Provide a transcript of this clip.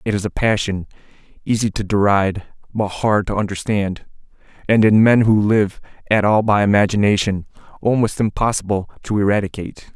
It is a passion, easy to deride, but hard to understand. And in men who live at all by imagination, almost impossible to eradicate.